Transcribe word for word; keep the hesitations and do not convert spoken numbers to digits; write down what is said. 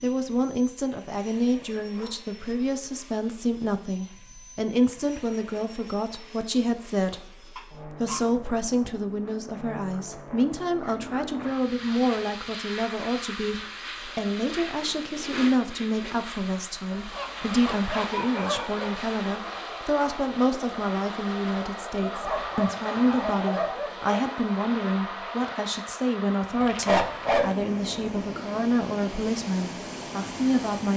There was one instant of agony during which the previous suspense seemed nothing an instant when the girl forgot what she had said, her soul pressing to the windows of her eyes. "Meantime I'll try to grow a bit more like what a lover ought to be, and later I shall kiss you enough to make up for lost time. Indeed, I'm partly English, born in Canada, though I spent most of my life in the United States." Transforming the body, I had been wondering what I should say when authority, either in the shape of a coroner or a policeman, asked me about my